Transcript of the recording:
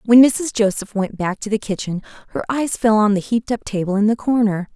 When Mrs. Joseph went back to the kitchen, her eyes fell on the heaped-up table in the corner.